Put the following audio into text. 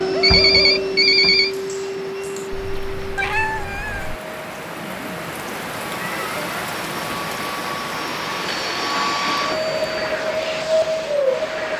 (no speech)